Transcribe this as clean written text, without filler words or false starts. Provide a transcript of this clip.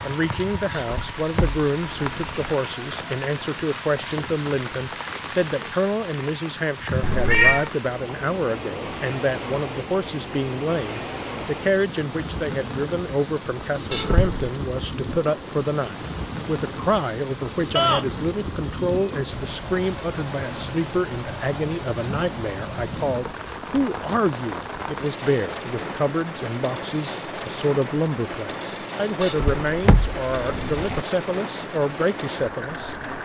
On reaching the house, one of the grooms who took the horses, in answer to a question from Lincoln, said that Colonel and Mrs. Hampshire had arrived about an hour ago, and that one of the horses being lame, the carriage in which they had driven over from Castle Crampton was to put up for the night. With a cry over which I had as little control as the scream uttered by a sleeper in the agony of a nightmare, I called, "Who are you?" It was bare, with cupboards and boxes, a sort of lumber place. And whether remains or Glycocephalus or Brachycephalus,